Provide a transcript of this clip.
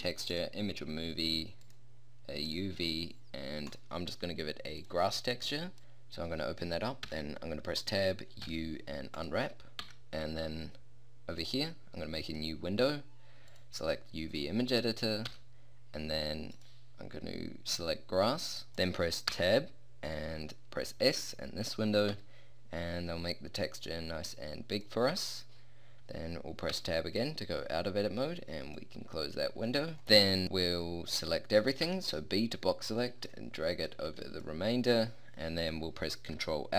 texture, image of movie, a UV, and I'm just going to give it a grass texture. So I'm going to open that up, then I'm going to press tab, U, and unwrap, and then over here I'm going to make a new window, select UV image editor, and then I'm going to select grass, then press tab and press S in this window, and they'll make the texture nice and big for us. Then we'll press tab again to go out of edit mode, and we can close that window. Then we'll select everything, so B to box select, and drag it over the remainder, and then we'll press Ctrl